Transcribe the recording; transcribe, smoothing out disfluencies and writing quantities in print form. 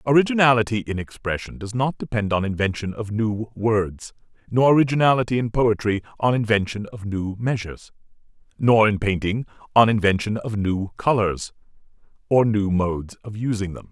Originality in expression does not depend on invention of new words, nor originality in poetry on invention of new measures, nor in painting on invention of new colors, or new modes of using them.